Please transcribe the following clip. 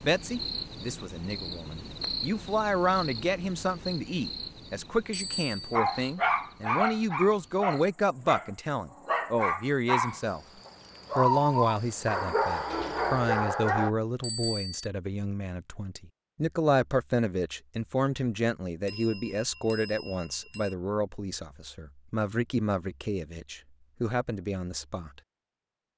Betsy, this was a nigger woman. You fly around to get him something to eat, as quick as you can, poor thing. And one of you girls go and wake up Buck and tell him. Oh, here he is himself. For a long while he sat like that, crying as though he were a little boy instead of a young man of 20. Nikolai Parfenovich informed him gently that he would be escorted at once by the rural police officer, Mavriky Mavrikeyevich, who happened to be on the spot.